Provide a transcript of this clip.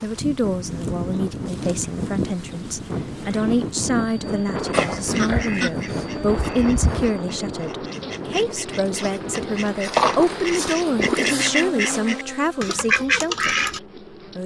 There were 2 doors in the wall immediately facing the front entrance, and on each side of the latter was a small window, both insecurely shuttered. "Haste, Rose Red," said her mother. "Open the door. It is surely some traveller seeking shelter."